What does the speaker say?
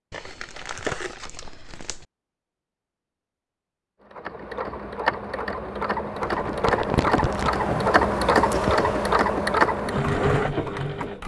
(no speech)